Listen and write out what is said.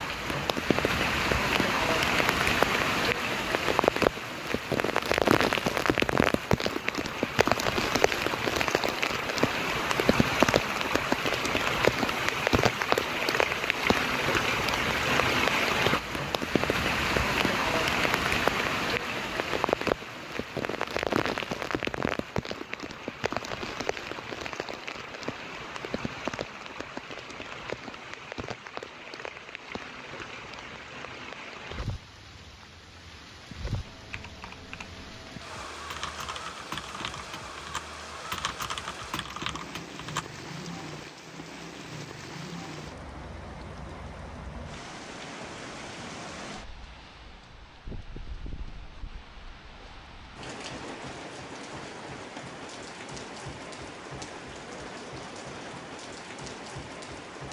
(no speech)